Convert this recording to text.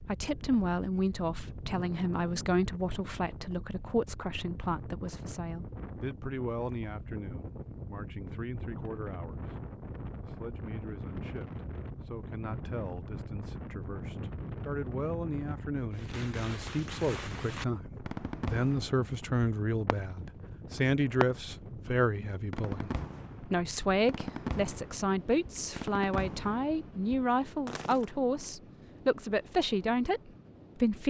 I tipped him well and went off, telling him I was going to Wattle Flat to look at a quartz crushing plant that was for sale. Did pretty well in the afternoon, marching 3 3/4 hours. The sledge major is unshipped, so cannot tell distance traversed. Started well in the afternoon and came down a steep slope in quick time. Then the surface turned real bad. Sandy drifts, very heavy pulling. No swag, elastic side boots, flyaway tie, new rifle, old horse. Looks a bit fishy, don't it? Been